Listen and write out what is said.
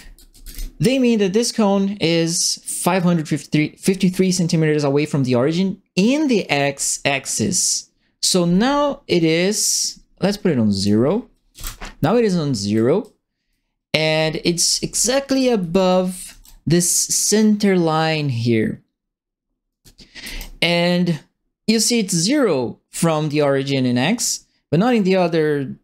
they mean that this cone is 553 centimeters away from the origin in the x-axis. So now it is, let's put it on 0. Now it is on 0, and it's exactly above this center line here. And you see it's 0 from the origin in x, but not in the other